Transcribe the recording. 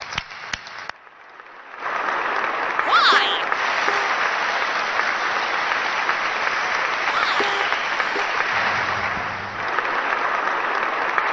(no speech)